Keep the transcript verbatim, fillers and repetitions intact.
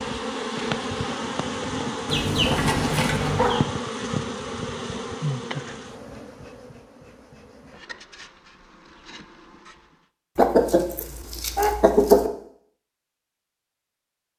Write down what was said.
(no speech)